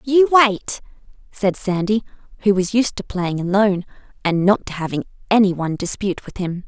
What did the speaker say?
"You wait," said Sandy, who was used to playing alone and not to having anyone dispute with him.